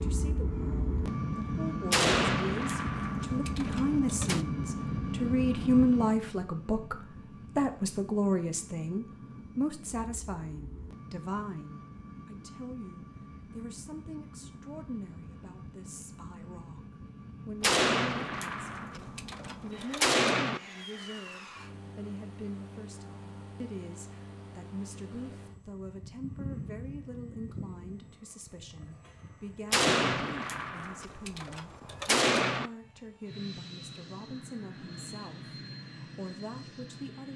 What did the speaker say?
to see the world. The whole world is to look behind the scenes, to read human life like a book. That was the glorious thing, most satisfying, divine. I tell you, there is something extraordinary about this spy rock. When we he was more calm and reserved than he had been the first time. It is that Mr. Booth, though of a temper very little inclined to suspicion, began to believe in his opinion the character given by Mr. Robinson of himself, or that which the other